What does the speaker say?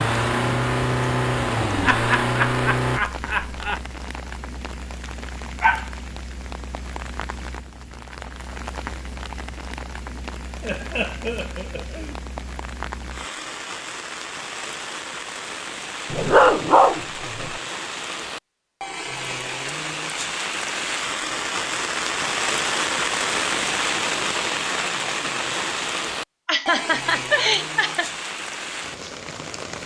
(no speech)